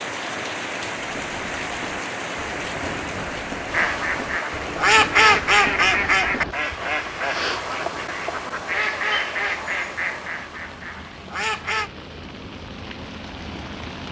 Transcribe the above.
(no speech)